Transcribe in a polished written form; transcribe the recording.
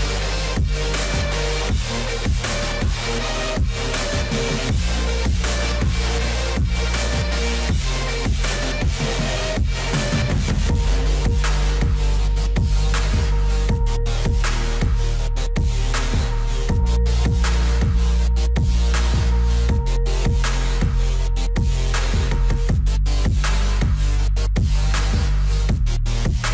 (no speech)